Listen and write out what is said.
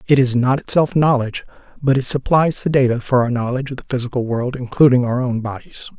It is not itself knowledge, but it supplies the data for our knowledge of the physical world, including our own bodies.